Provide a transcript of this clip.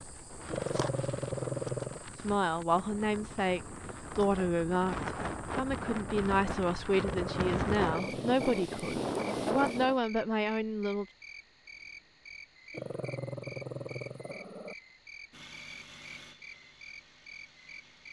Smile while her namesake daughter remarked, "Mama couldn't be nicer or sweeter than she is now. Nobody could. I want no one but my own little..."